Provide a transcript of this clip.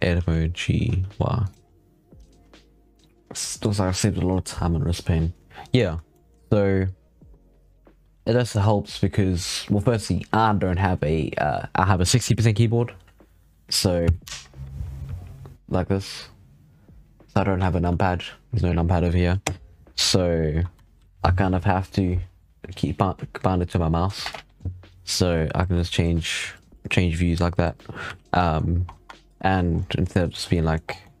Emoji. Looks like I've saved a lot of time and wrist pain. Yeah, so it also helps because, well, firstly, I don't have a I have a 60% keyboard, so like this. So I don't have a numpad. There's no numpad over here, so I kind of have to keep bound it to my mouse, so I can just change views like that, and instead of just being like